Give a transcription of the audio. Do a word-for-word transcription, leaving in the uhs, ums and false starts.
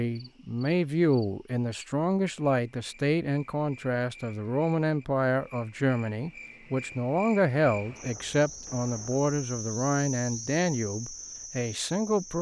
may view in the strongest light the state and contrast of the Roman Empire of Germany, which no longer held, except on the borders of the Rhine and Danube, a single